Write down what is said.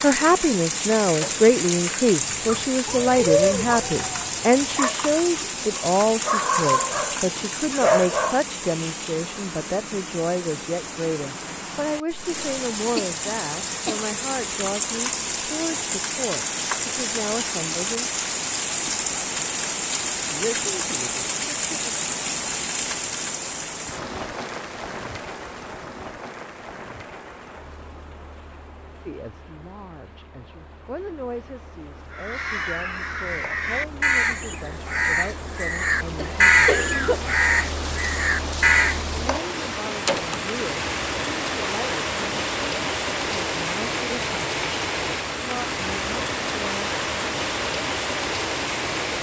Her happiness now was greatly increased, for she was delighted and happy, and she showed it all she could, but she could not make such demonstration but that her joy was yet greater. But I wish to say no more of that, for my heart draws me towards the court, which is now assembled in listen to the description. As large as your. When the noise had ceased, Eric began his story, telling him of his adventures without getting any details. When the Bargee knew it, he was delighted and determined to take the monster to task, but might not spoil